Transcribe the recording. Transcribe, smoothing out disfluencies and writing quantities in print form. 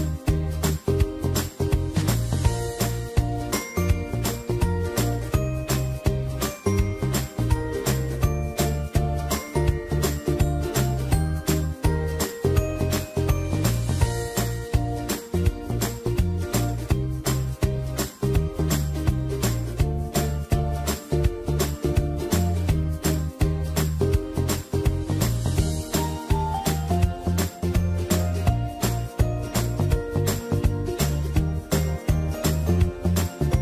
(no speech)